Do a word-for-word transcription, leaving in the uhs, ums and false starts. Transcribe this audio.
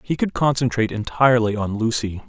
he could concentrate entirely on Lucy.